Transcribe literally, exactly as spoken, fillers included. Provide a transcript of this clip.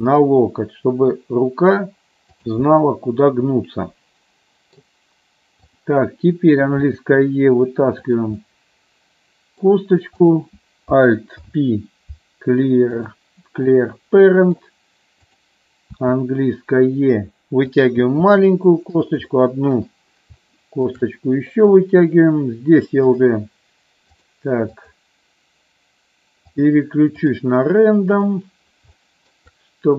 на локоть, чтобы рука знала, куда гнуться. Так, теперь английское Е вытаскиваем косточку, Alt-P, Clear, Clear Parent, английское Е вытягиваем маленькую косточку, одну косточку еще вытягиваем. Здесь я уже так переключусь на Random,